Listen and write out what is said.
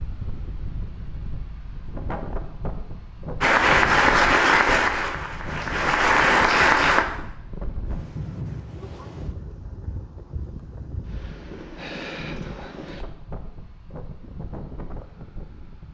(no speech)